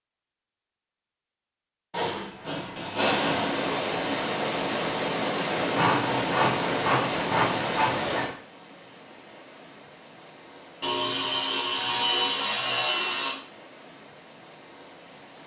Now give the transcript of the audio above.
(no speech)